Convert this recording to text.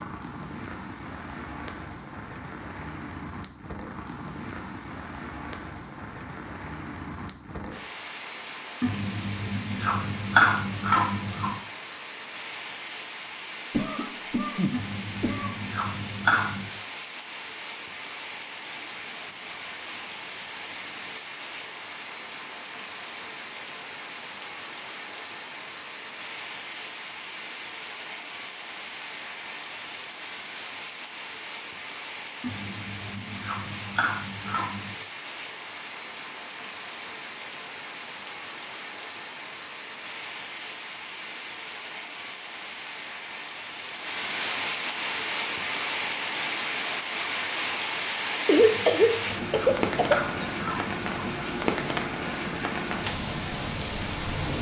(no speech)